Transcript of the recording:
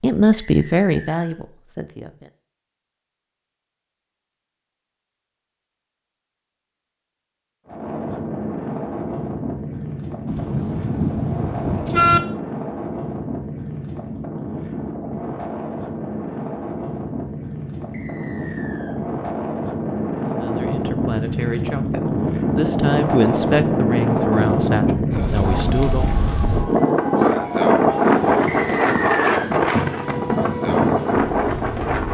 "It must be very valuable," said the oven. Another interplanetary junket, this time to inspect the rings around Saturn. Now we still don't know.